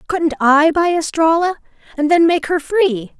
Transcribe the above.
Couldn't I buy Estralla and then make her free?